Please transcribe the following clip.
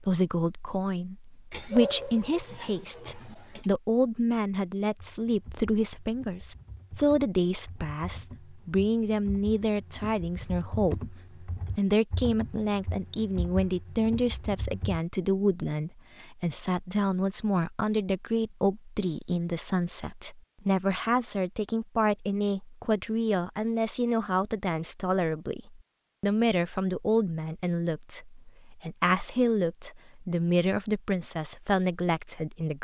was a gold coin, which in his haste the old man had let slip through his fingers. So the days passed, bringing them neither tidings nor hope, and there came at length an evening when they turned their steps again to the woodland, and sat down once more under the great oak tree in the sunset. Never hazard taking part in a quadrille unless you know how to dance tolerably, the mirror from the old man, and looked. And as he looked, the mirror of the princess fell neglected in the